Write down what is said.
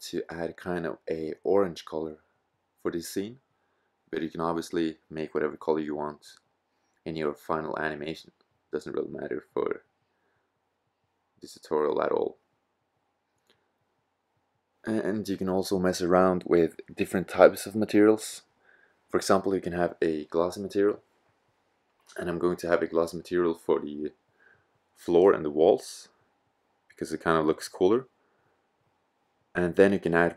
to add kind of a orange color for this scene, but you can obviously make whatever color you want in your final animation. Doesn't really matter for this tutorial at all. And you can also mess around with different types of materials. For example, you can have a glossy material, and I'm going to have a glossy material for the floor and the walls because it kind of looks cooler. And then you can add